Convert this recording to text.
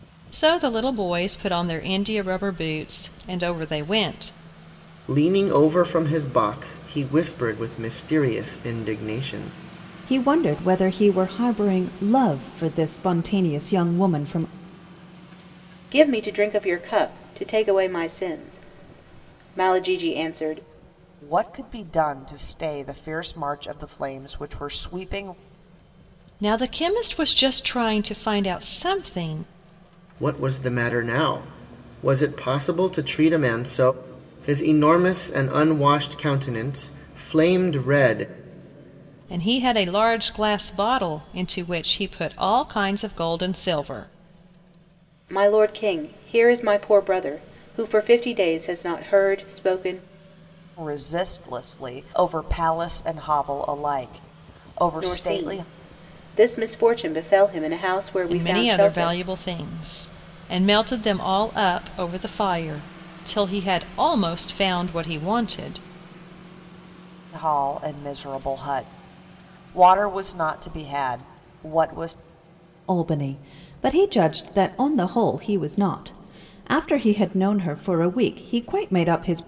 So the little boys put on their India rubber boots, and over they went. Leaning over from his box, he whispered with mysterious indignation. He wondered whether he were harboring love for this spontaneous young woman from... Give me to drink of your cup, to take away my sins. Malagigi answered, What could be done to stay the fierce march of the flames which were sweeping... Now the chemist was just trying to find out something. What was the matter now? Was it possible to treat a man so? His enormous and unwashed countenance flamed red, and he had a large glass bottle into which he put all kinds of gold and silver. My lord king, here is my poor brother, who for 50 days has not heard, spoken, resistlessly over palace and hovel alike, over stately. This misfortune befell him in a house where we found many other valuable things, and melted them all up over the fire, till he had almost found what he wanted. Hall and miserable hut. Water was not to be had. What was Albany? But he judged that on the whole he was not. After he had known her for a week, he quite made up his